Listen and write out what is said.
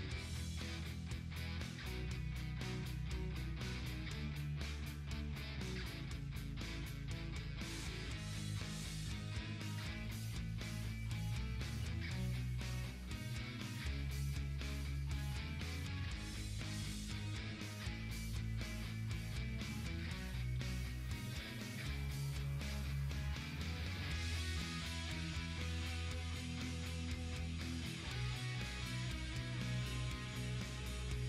(no speech)